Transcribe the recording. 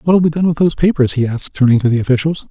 What'll be done with those papers, he asked, turning to the officials.